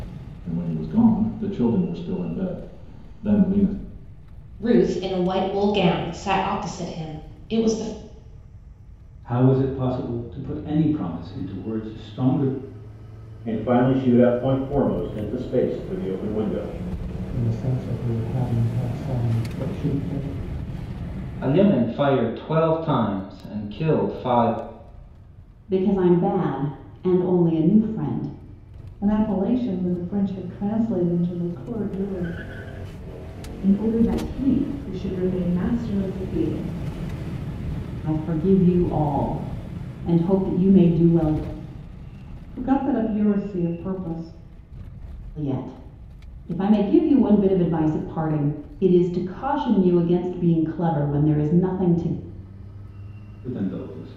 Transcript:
And when he was gone, the children were still in bed. Then Lena. Ruth, in a white wool gown, sat opposite him. It was the... How was it possible to put any promise into words stronger? And finally she would out point foremost into space through the open window. In the sense of her having had some shoot him. A Nimmin fired 12 times and killed 5. Because I'm bad and only a new friend. An appellation that the French had translated into the Cour d'Or. In order that he, who should remain master of the field. I forgive you all, and hope that you may do well. Forgot that obscurity of purpose. Yet, if I may give you one bit of advice at parting, it is to caution you against being clever when there is nothing to... With indulgence.